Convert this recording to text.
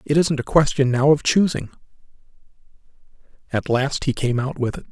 It isn't a question now of choosing. At last he came out with it.